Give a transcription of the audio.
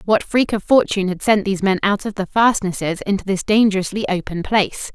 What freak of fortune had sent these men out of the fastnesses into this dangerously open place?